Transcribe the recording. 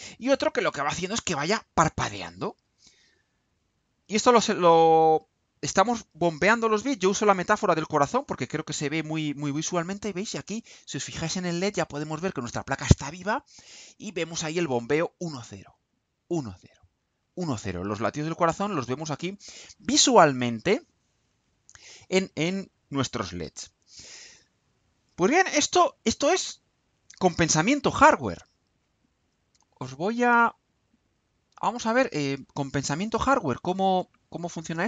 y otro que lo que va haciendo es que vaya parpadeando. Y esto lo estamos bombeando los bits. Yo uso la metáfora del corazón porque creo que se ve muy visualmente. Y veis, y aquí, si os fijáis en el LED, ya podemos ver que nuestra placa está viva y vemos ahí el bombeo 1-0, 1-0, 1-0. Los latidos del corazón los vemos aquí visualmente en nuestros LEDs. Pues bien, esto es con pensamiento hardware. Vamos a ver con pensamiento hardware cómo funciona